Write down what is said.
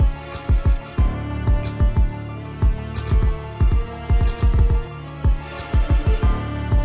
(no speech)